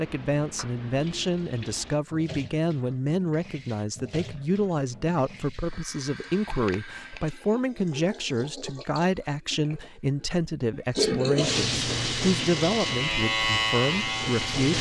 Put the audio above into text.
scientific advance in invention and discovery began when men recognized that they could utilize doubt for purposes of inquiry by forming conjectures to guide action in tentative explorations, whose development would confirm, refute,